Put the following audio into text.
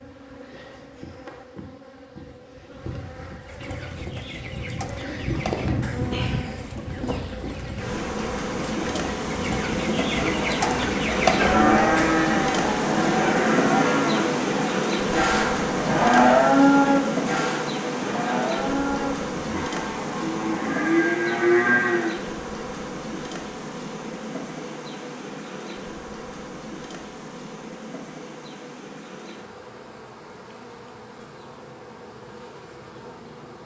(no speech)